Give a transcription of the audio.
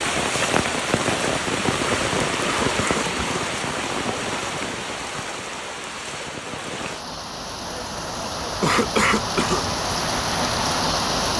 (no speech)